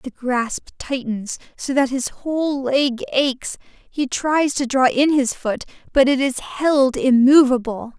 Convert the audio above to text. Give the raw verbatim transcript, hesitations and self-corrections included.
The grasp tightens so that his whole leg aches. He tries to draw in his foot, but it is held immovable.